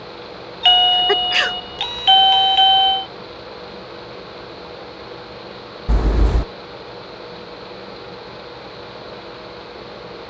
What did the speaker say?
(no speech)